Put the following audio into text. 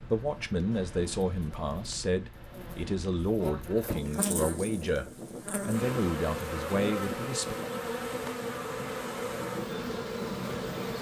The watchmen, as they saw him pass, said, "It is a lord walking for a wager," and they moved out of his way with respect.